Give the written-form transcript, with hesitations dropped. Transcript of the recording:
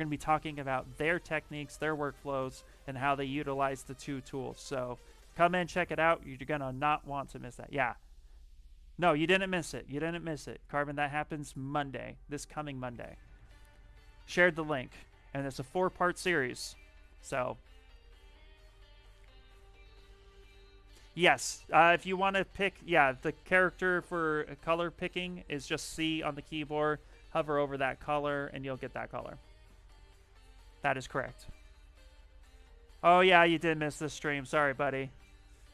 going to be talking about their techniques, their workflows, and how they utilize the two tools. So come in, check it out. You're going to not want to miss that. Yeah. No, you didn't miss it. You didn't miss it. Carbon, that happens Monday, this coming Monday. Shared the link, and it's a 4-part series. So, yes, if you want to pick, the character for color picking is just C on the keyboard. Hover over that color, and you'll get that color. That is correct. Oh, yeah, you did miss this stream. Sorry, buddy.